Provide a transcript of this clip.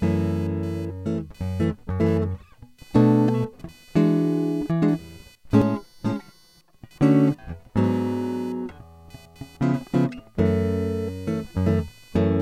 (no speech)